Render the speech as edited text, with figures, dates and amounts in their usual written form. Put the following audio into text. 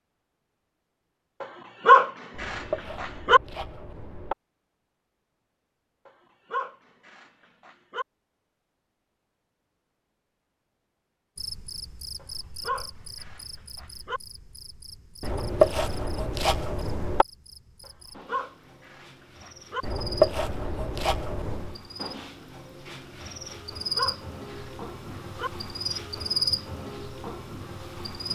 (no speech)